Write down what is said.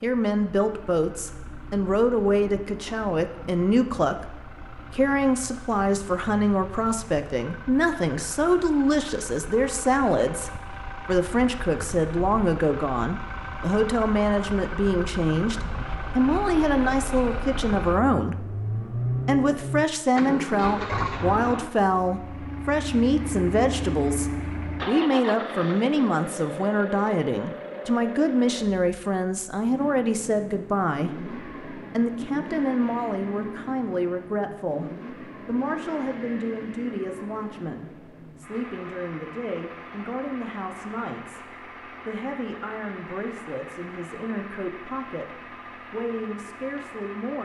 Here men built boats and rowed away to Keechawik and Nukluk, carrying supplies for hunting or prospecting. Nothing so delicious as their salads, for the French cooks had long ago gone, the hotel management being changed, and Molly had a nice little kitchen of her own. And with fresh salmon trout, wild fowl, fresh meats and vegetables, we made up for many months of winter dieting. To my good missionary friends, I had already said goodbye, and the captain and Molly were kindly regretful. The marshal had been doing duty as watchman, sleeping during the day and guarding the house nights, the heavy iron bracelets in his inner coat pocket weighing scarcely more